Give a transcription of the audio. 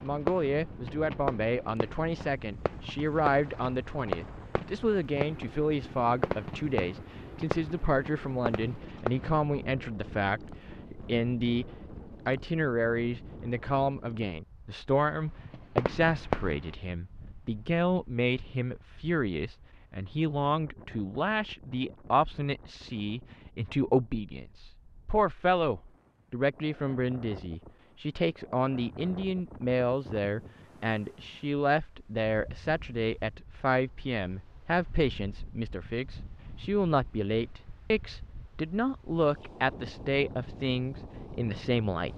Mongolia was due at Bombay on the 22nd. She arrived on the 20th. This was a gain to Phileas Fogg of 2 days since his departure from London, and he calmly entered the fact in the itineraries in the column of gain. The storm exasperated him. The gale made him furious, and he longed to lash the obstinate sea into obedience. Poor fellow! Directly from Brindisi. She takes on the Indian mails there, and she left there Saturday at 5 p.m. Have patience, Mr. Fix. She will not be late. Fix did not look at the state of things in the same light.